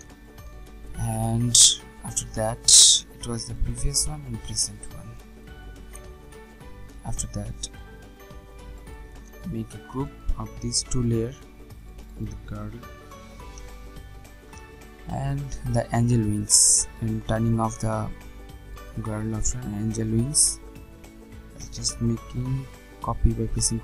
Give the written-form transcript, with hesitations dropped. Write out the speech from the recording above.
and after that it was the previous one and present one. After that, make a group of these two layers with the curl and the angel wings. I'm turning off the girl of angel wings. Just making copy by pressing